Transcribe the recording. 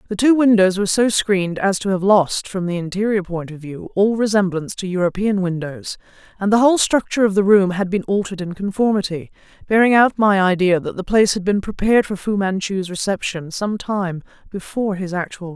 The two windows were so screened as to have lost, from the interior point of view, all resemblance to European windows, and the whole structure of the room had been altered in conformity, bearing out my idea that the place had been prepared for Fu Manchu's reception some time before his actual